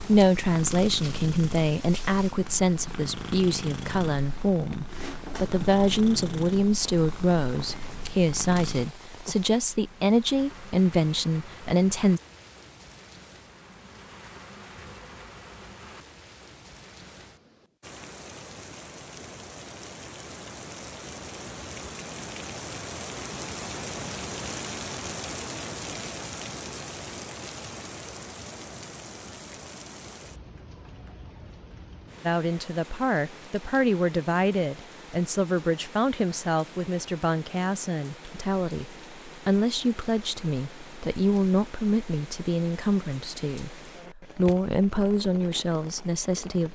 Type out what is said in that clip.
No translation can convey an adequate sense of this beauty of colour and form, but the versions of William Stuart Rose, here cited, suggest the energy, invention, and intensity out into the park. The party were divided, and Silverbridge found himself with Mr. Boncassen. Mentality. Unless you pledge to me that you will not permit me to be an encumbrance to you, nor impose on yourselves necessity of